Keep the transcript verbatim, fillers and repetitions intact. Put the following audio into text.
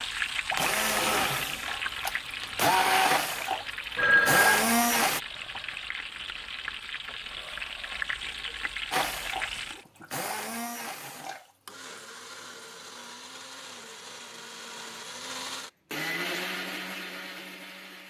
(no speech)